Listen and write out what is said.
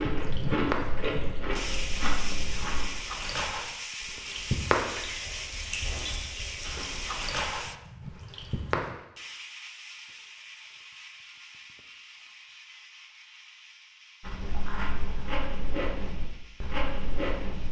(no speech)